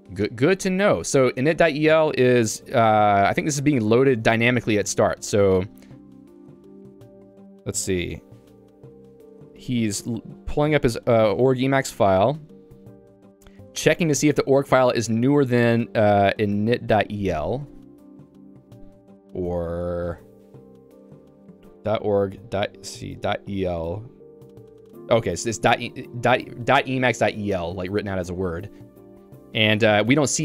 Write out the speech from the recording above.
Good to know. So init.el is, I think this is being loaded dynamically at start. So let's see. He's pulling up his org Emacs file, checking to see if the org file is newer than init.el or .org.el. Okay, so it's .emacs.el, like written out as a word. And we don't see